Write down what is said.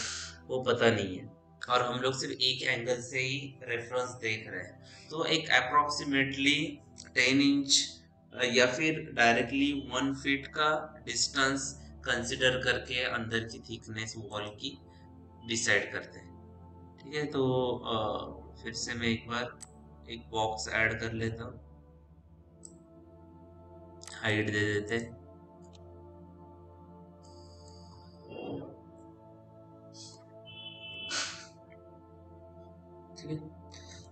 वो पता नहीं है, और हम लोग सिर्फ एक एंगल से ही रेफरेंस देख रहे हैं। तो एक अप्रोक्सीमेटली 10 इंच या फिर डायरेक्टली 1 फीट का डिस्टेंस कंसिडर करके अंदर की थिकनेस वॉल की डिसाइड करते हैं। ठीक है, तो फिर से मैं एक बार एक बॉक्स ऐड कर लेता हूँ, हाइट दे देते हैं। ठीक है,